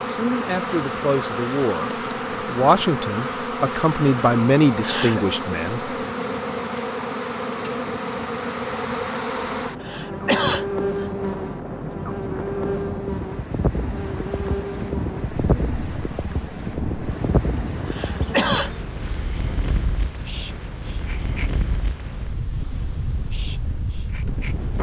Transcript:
Soon after the close of the war, Washington, accompanied by many distinguished men,